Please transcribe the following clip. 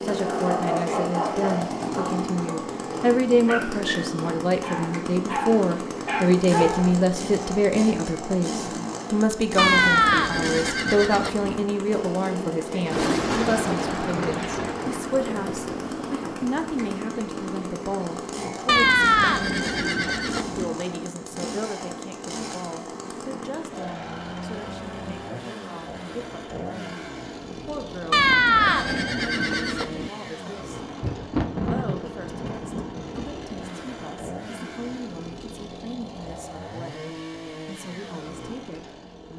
Such a fortnight as it has been, he continued. Every day more precious and more delightful than the day before. Every day making me less fit to bear any other place. He must be gone again for Iris, though without feeling any real alarm for his aunt. He lessons with Prudence. Miss Woodhouse, I hope nothing may happen to prevent the ball. The old lady isn't so ill that they can't get the ball. They're just so that she can make her head wrong and get what they want. Poor girl. Oh, the first text. Clifton's teapot is the only one we can see plainly in this sort of letter, and so we always take it.